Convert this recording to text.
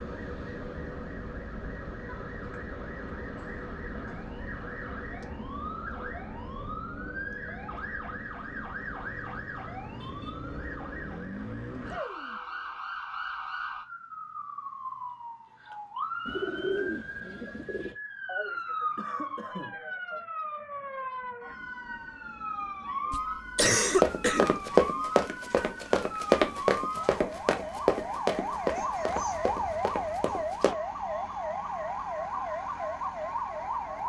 (no speech)